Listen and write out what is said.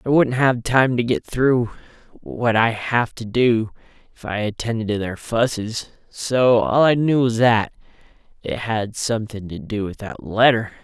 I wouldn't have time to get through what I have to do if I attended to their fusses. So all I knew was that it had something to do with that letter.